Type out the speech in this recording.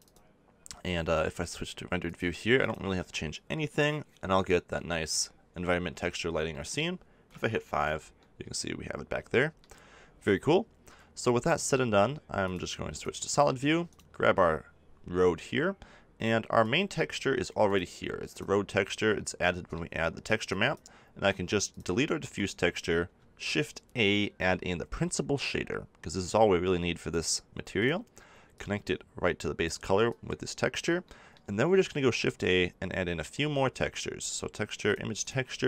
And if I switch to rendered view here, I don't really have to change anything, and I'll get that nice environment texture lighting our scene. If I hit 5, you can see we have it back there. Very cool. So with that said and done, I'm just going to switch to solid view, grab our road here, and our main texture is already here. It's the road texture. It's added when we add the texture map, and I can just delete our diffuse texture, Shift A, add in the principal shader, because this is all we really need for this material. Connect it right to the base color with this texture, and then we're just going to go Shift A and add in a few more textures. So texture, image texture.